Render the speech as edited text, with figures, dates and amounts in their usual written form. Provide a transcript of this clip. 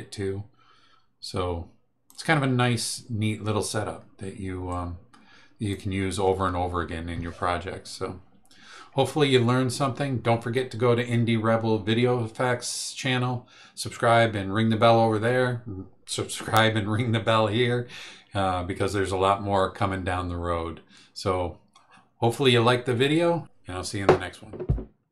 too. So it's kind of a nice, neat little setup that you can use over and over again in your projects. So hopefully you learned something. Don't forget to go to Indie Rebel Video Effects channel, subscribe and ring the bell over there, subscribe and ring the bell here, because there's a lot more coming down the road. So hopefully you liked the video, and I'll see you in the next one.